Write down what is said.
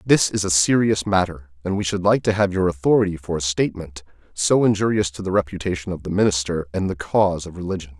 This is a serious matter, and we should like to have your authority for a statement so injurious to the reputation of the minister and the cause of religion.